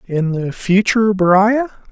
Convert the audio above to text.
In the future, Beriah?